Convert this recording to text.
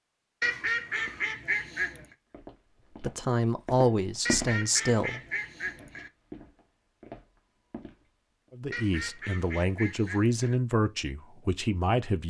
But time always stands still. Of the East in the language of reason and virtue, which he might have